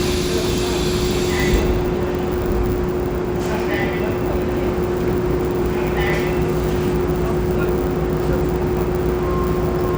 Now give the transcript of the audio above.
(no speech)